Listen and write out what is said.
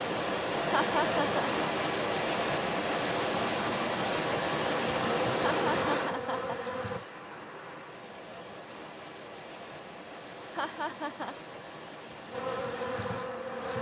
(no speech)